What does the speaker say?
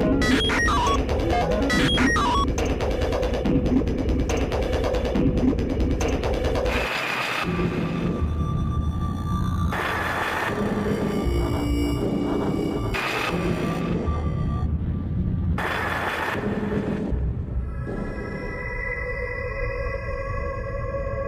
(no speech)